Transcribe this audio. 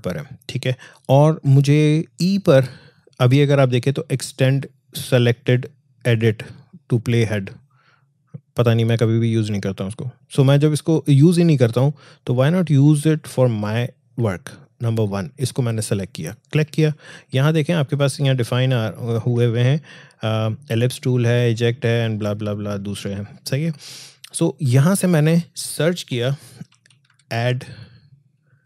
पर है, ठीक है। और मुझे ई पर अभी अगर आप देखें तो extend selected edit to play head, पता नहीं मैं कभी भी यूज़ नहीं करता हूँ उसको। सो मैं जब इसको यूज़ ही नहीं करता हूँ तो why not use it for my work. Number 1 इसको मैंने सेलेक्ट किया, क्लिक किया। यहाँ देखें आपके पास यहाँ डिफाइन हुए हुए हैं, एलिप्स टूल है, इजेक्ट है एंड ब्ला ब्ला ब्ला दूसरे हैं, सही है। सो यहाँ से मैंने सर्च किया ऐड